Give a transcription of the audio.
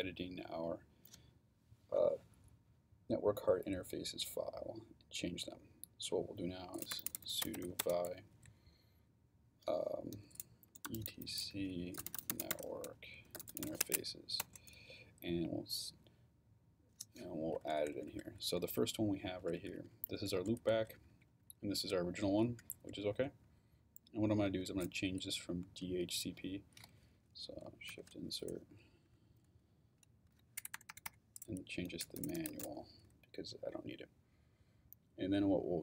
editing our network card interfaces file and change them. So what we'll do now is sudo vi etc network interfaces, and we'll add it in here. So the first one we have right here, this is our loopback, and this is our original one, which is okay. And what I'm going to do is I'm going to change this from DHCP. So shift insert and change this to manual because I don't need it. And then what we'll